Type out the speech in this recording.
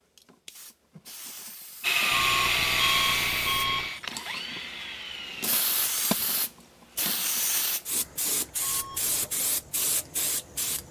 (no speech)